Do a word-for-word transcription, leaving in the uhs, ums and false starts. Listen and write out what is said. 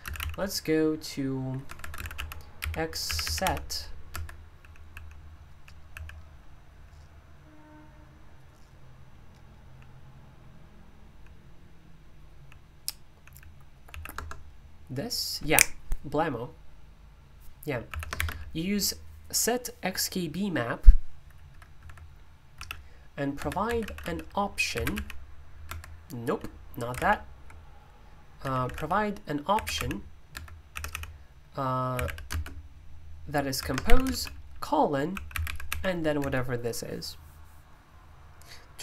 Let's go to xset this, yeah, blammo, yeah. You use set X K B map and provide an option. Nope, not that. Uh, provide an option uh, that is compose colon and then whatever this is.